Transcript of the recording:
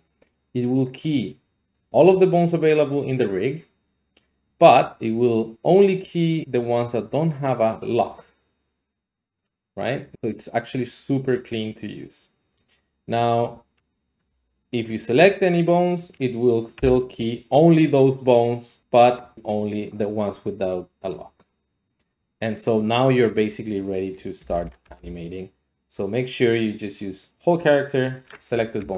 it will key all of the bones available in the rig, but it will only key the ones that don't have a lock, right? So it's actually super clean to use. Now, if you select any bones, it will still key only those bones, but only the ones without a lock. And so now you're basically ready to start animating. So make sure you just use whole character, selected bone.